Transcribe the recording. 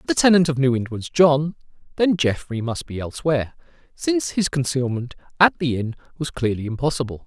The tenant of New Inn was John, then Geoffrey must be elsewhere, since his concealment at the inn was clearly impossible.